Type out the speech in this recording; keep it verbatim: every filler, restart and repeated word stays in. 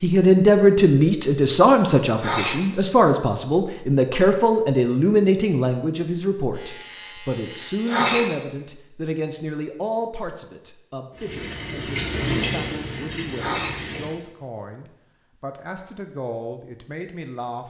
He had endeavored to meet and disarm such opposition, as far as possible, in the careful and illuminating language of his report, but it soon became evident that against nearly all parts of it a bitter and decisive battle would be waged. Gold coin, but as to the gold, it made me laugh